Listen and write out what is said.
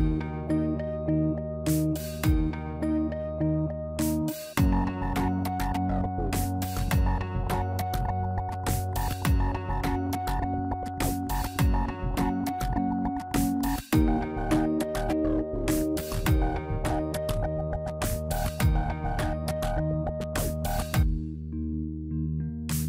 (no speech)